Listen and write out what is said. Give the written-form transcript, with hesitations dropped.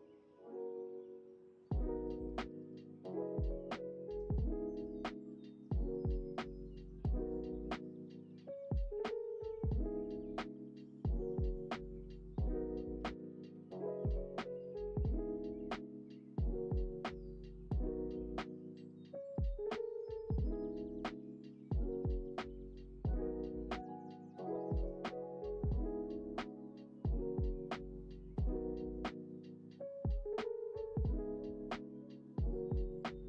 (no speech)